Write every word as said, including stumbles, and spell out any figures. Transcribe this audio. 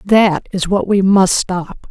That is what we must stop.